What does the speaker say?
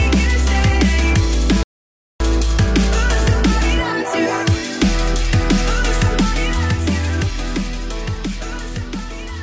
(no speech)